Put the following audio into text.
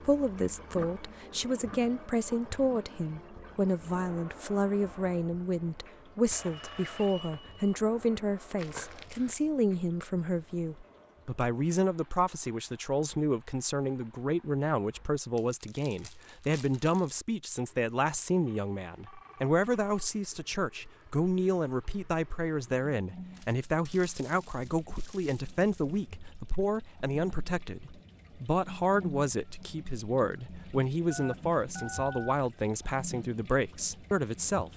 Full of this thought, she was again pressing toward him, when a violent flurry of rain and wind whistled before her and drove into her face, concealing him from her view. But by reason of the prophecy which the Trolls knew of concerning the great renown which Perceval was to gain, they had been dumb of speech since they had last seen the young man. And wherever thou seest a church, go kneel and repeat thy prayers therein, and if thou hearest an outcry, go quickly and defend the weak, the poor, and the unprotected. But hard was it to keep his word, when he was in the forest and saw the wild things passing through the brakes. Word of itself,